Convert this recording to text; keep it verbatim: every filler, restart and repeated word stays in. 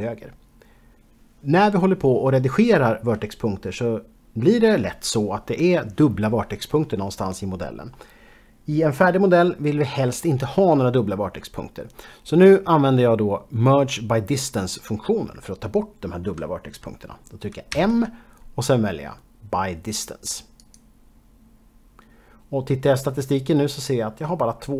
höger. När vi håller på och redigerar vertexpunkter så blir det lätt så att det är dubbla vertexpunkter någonstans i modellen. I en färdig modell vill vi helst inte ha några dubbla vertexpunkter. Så nu använder jag då Merge by Distance-funktionen för att ta bort de här dubbla vertexpunkterna. Då trycker jag M och sen väljer jag By Distance. Och tittar jag i statistiken nu så ser jag att jag har bara två